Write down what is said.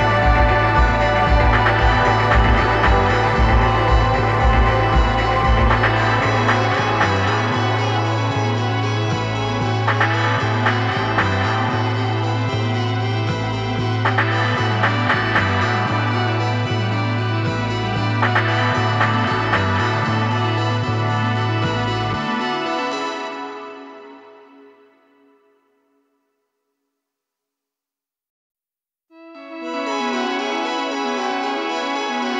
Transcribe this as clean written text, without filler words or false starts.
(no speech)